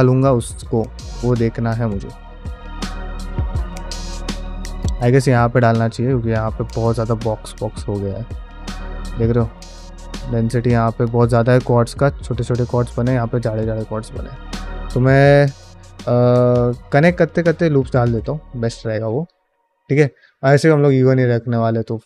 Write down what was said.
लूँगा उसको, वो देखना है मुझे। आई गेस यहाँ पे डालना चाहिए क्योंकि यहाँ पे बहुत ज़्यादा बॉक्स हो गया है, देख रहे हो। डेंसिटी यहाँ पे बहुत ज़्यादा है क्वार्ट्स का, छोटे छोटे क्वार्ट्स बने, यहाँ पे जाड़े क्वार्ट्स बने। तो मैं कनेक्ट करते करते लूप्स डाल देता हूँ, बेस्ट रहेगा वो, ठीक है। ऐसे हम लोग इवन ही रखने वाले, तो